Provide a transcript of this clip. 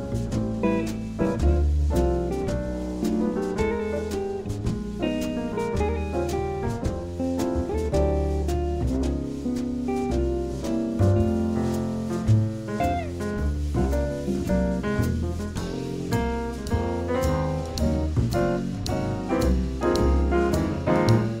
(no speech)